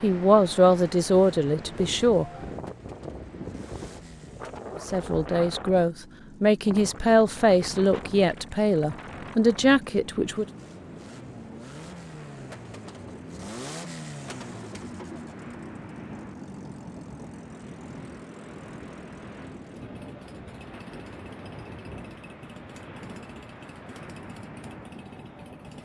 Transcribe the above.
He was rather disorderly, to be sure. Several days' growth, making his pale face look yet paler, and a jacket which would...